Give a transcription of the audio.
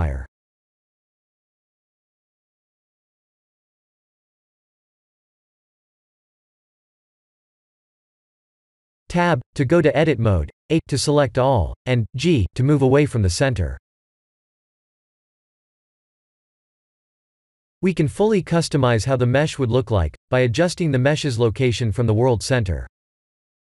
fire. Tab, to go to edit mode, A, to select all, and G, to move away from the center. We can fully customize how the mesh would look like, by adjusting the mesh's location from the world center.